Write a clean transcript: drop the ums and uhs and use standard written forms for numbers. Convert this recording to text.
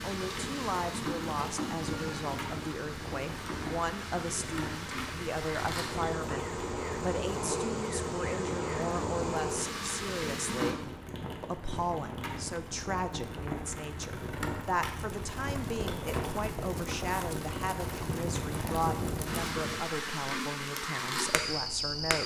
Only 2 lives were lost as a result of the earthquake, one of a student, the other of a fireman, but 8 students were injured more or less seriously. Appalling, so tragic in its nature, that for the time being it quite overshadowed the havoc and misery wrought in a number of other California towns of lesser note.